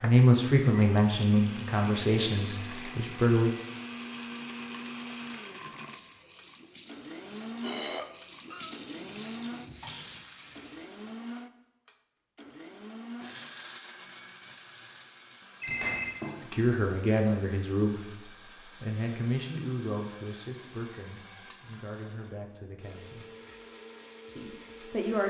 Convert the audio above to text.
Her name was frequently mentioned in conversations, which brutally... secured her again under his roof, and had commissioned Ugo to assist Bertrand in guarding her back to the castle. But you are